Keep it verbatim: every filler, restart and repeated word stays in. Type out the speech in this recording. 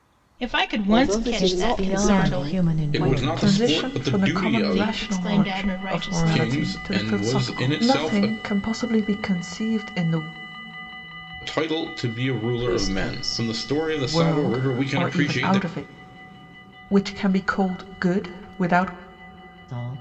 If I could once catch that concerned human in it was not a sport, but the duty of exclaimed Admiral Righteous Kings, and was in itself nothing a can possibly be conceived in the title to be a ruler of men. From the story of the Saddle River, we can appreciate out of it, which can be called good without